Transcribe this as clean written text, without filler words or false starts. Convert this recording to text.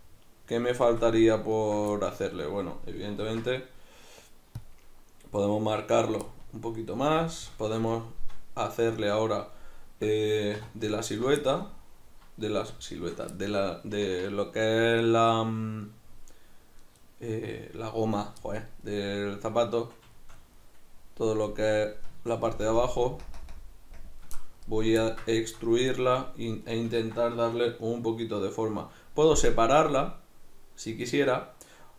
¿Qué me faltaría por hacerle? Bueno, evidentemente podemos marcarlo un poquito más. Podemos hacerle ahora de la silueta, de lo que es la goma, del zapato, todo lo que es la parte de abajo, voy a extruirla e intentar darle un poquito de forma. Puedo separarla si quisiera,